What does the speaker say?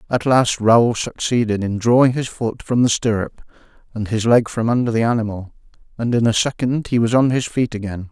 At last Raoul succeeded in drawing his foot from the stirrup and his leg from under the animal, and in a second he was on his feet again.